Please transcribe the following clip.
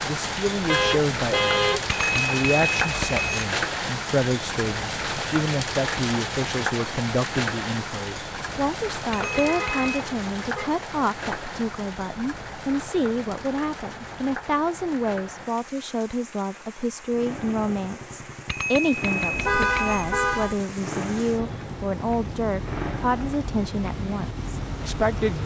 This feeling was shared by all, and the reaction set in Fredericksburg even affected the officials who were conducting the inquiry. Walter Scott thereupon determined to cut off that particular button and see what would happen. In 1,000 ways Walter showed his love of history and romance. Anything that was picturesque, whether it was a view or an old dirk, caught his attention at once. Expected